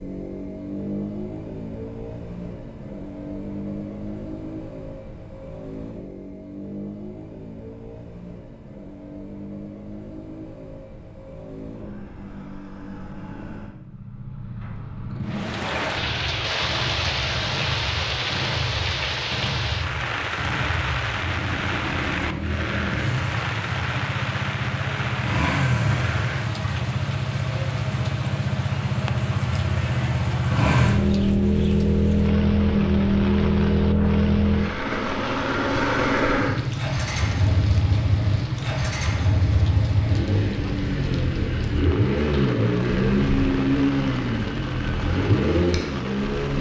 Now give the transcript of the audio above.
(no speech)